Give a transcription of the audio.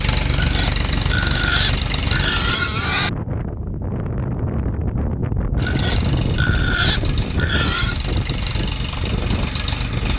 (no speech)